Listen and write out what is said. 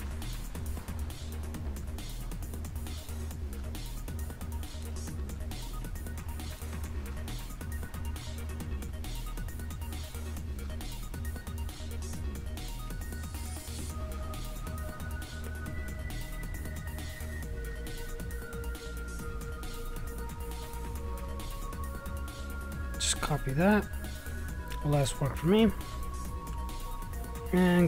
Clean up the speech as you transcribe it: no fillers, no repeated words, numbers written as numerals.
Copy that. Will last work for me. And